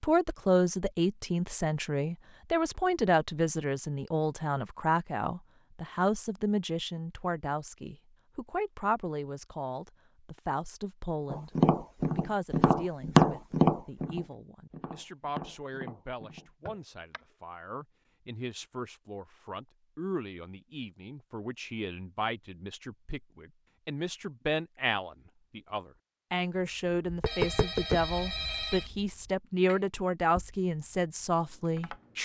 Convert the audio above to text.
Toward the close of the 18th century, there was pointed out to visitors in the old town of Krakow the house of the magician Twardowski, who quite properly was called the Faust of Poland, because of his dealings with the evil one. Mr. Bob Sawyer embellished one side of the fire in his first-floor front early on the evening for which he had invited Mr. Pickwick and Mr. Ben Allen, the other. Anger showed in the face of the devil, but he stepped nearer to Twardowski and said softly,